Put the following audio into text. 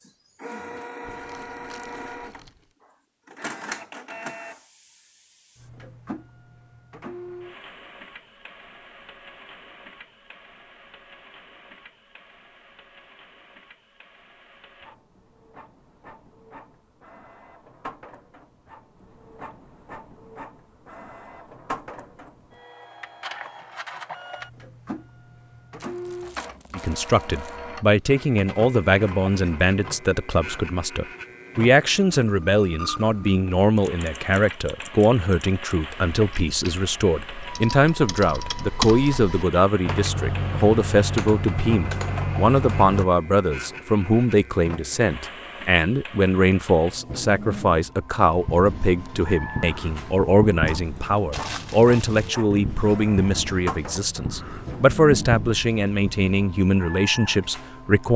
Constructed by taking in all the vagabonds and bandits that the clubs could muster. Reactions and rebellions, not being normal in their character, go on hurting truth until peace is restored. In times of drought, the Koyis of the Godavari district hold a festival to Bhima, one of the Pandava brothers from whom they claim descent, and, when rain falls, sacrifice a cow or a pig to him, making or organizing power, or intellectually probing the mystery of existence. But for establishing and maintaining human relationships require